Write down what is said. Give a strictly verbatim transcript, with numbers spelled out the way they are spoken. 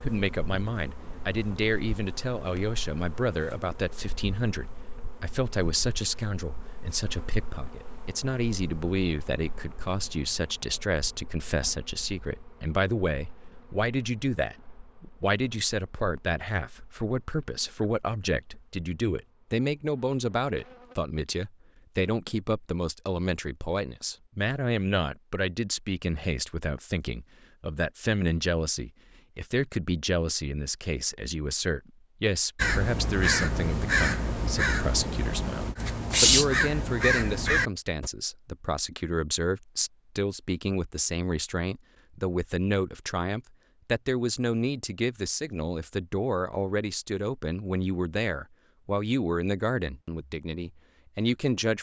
couldn't make up my mind. I didn't dare even to tell Alyosha, my brother, about that fifteen hundred. I felt I was such a scoundrel and such a pickpocket. It's not easy to believe that it could cost you such distress to confess such a secret. And by the way, why did you do that? Why did you set apart that half? For what purpose? For what object did you do it? They make no bones about it, thought Mitya. They don't keep up the most elementary politeness. Mad I am not, but I did speak in haste without thinking of that feminine jealousy. If there could be jealousy in this case, as you assert. Yes, perhaps there is something of the kind, said the prosecutor, smiling. But you're again forgetting the circumstances, the prosecutor observed, still speaking with the same restraint, though with a note of triumph, that there was no need to give the signal if the door already stood open when you were there, while you were in the garden, with dignity, and you can judge